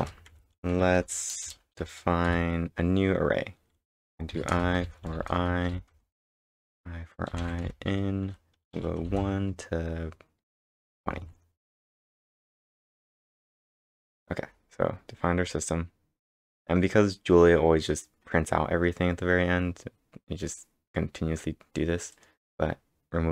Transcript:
let's define a new array. And do I for I in, we'll go 1 to 20. Okay, so defined our system. And because Julia always just prints out everything at the very end, you just continuously do this. But